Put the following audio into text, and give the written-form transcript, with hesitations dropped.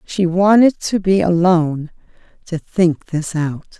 She wanted to be alone to think this out.